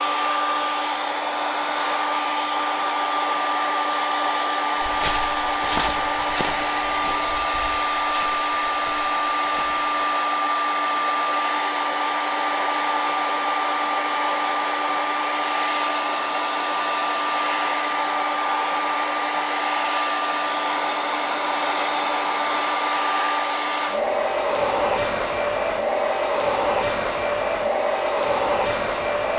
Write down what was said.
(no speech)